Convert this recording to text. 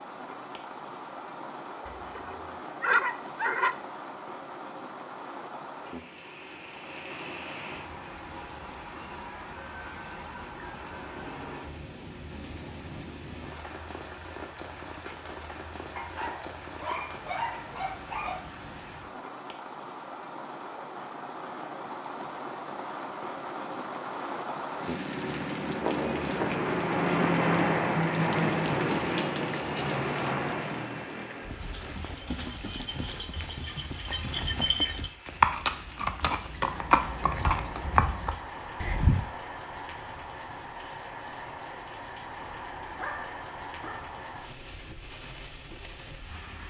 (no speech)